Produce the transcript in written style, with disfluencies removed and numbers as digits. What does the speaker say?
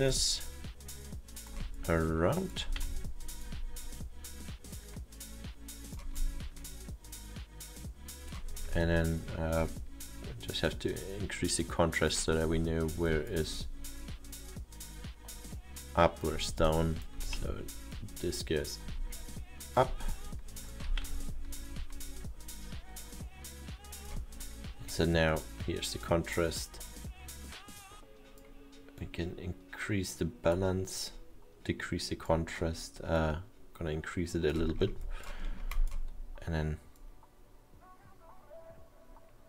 this around. And then just have to increase the contrast so that we know where is up, where's down. So this goes up. So now here's the contrast. We can increase the balance, decrease the contrast. Gonna increase it a little bit, and then